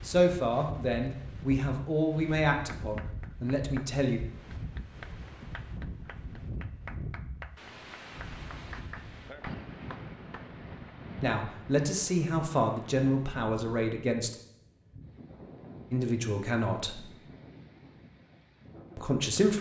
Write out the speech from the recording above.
So far, then, we have all we may act upon, and let me tell you. Now, let us see how far the general powers arrayed against individual cannot. Conscious